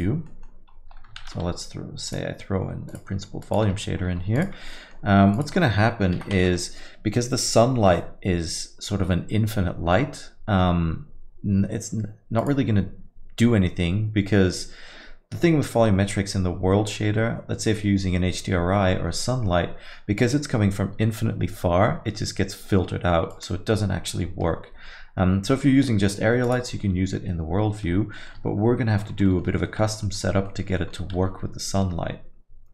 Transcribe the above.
So let's say I throw in a principal volume shader in here. What's going to happen is, because the sunlight is sort of an infinite light, it's not really going to do anything, because the thing with volumetrics in the world shader, let's say if you're using an HDRI or sunlight, because it's coming from infinitely far, it just gets filtered out, so it doesn't actually work. So if you're using just area lights, you can use it in the world view, but we're going to have to do a bit of a custom setup to get it to work with the sunlight.